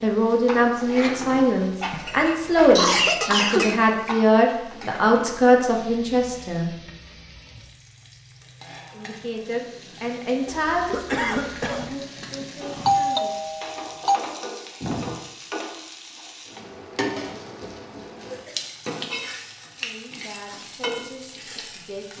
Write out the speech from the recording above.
They rode in absolute silence, and slowly, after they had cleared the outskirts of Winchester, indicated an entire that